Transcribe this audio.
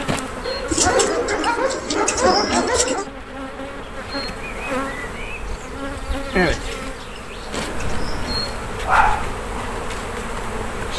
Evet.